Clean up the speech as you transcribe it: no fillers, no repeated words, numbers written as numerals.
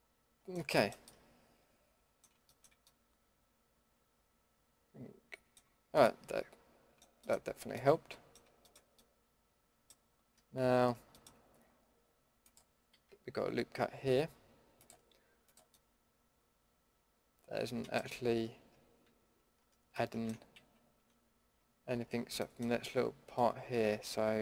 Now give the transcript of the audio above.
Okay. Alright, that definitely helped. Now, we've got a loop cut here. That isn't actually adding anything except from this little part here, so